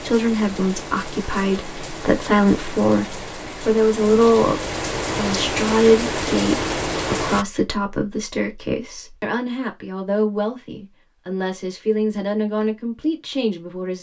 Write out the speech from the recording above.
children had once occupied that silent floor, where there was a little balustrade gate across the top of the staircase. Unhappy, although wealthy, unless his feelings had undergone a complete change before his